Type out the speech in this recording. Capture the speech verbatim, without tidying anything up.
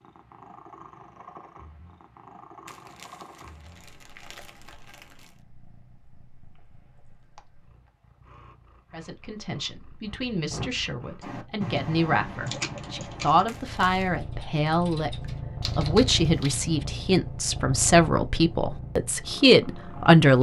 Present contention between Mister Sherwood and Gedney Raffer. She thought of the fire at Pale Lick, of which she had received hints from several people. It's hid under